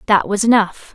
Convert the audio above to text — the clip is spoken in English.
That was enough.